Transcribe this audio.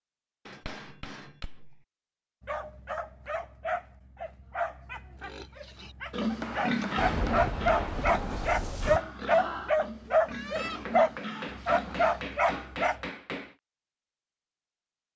(no speech)